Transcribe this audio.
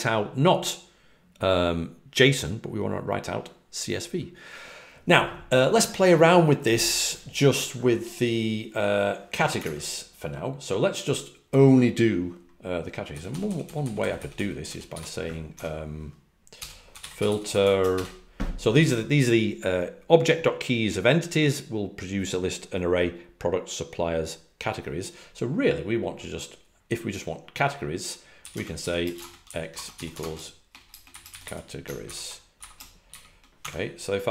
out not JSON, but we want to write out CSV. Now, let's play around with this just with the categories for now. So let's just only do the categories. And one way I could do this is by saying filter. So these are the object.keys of entities will produce a list, an array, products, suppliers, categories. So really we want to just, if we just want categories, we can say X equals categories. Okay, so if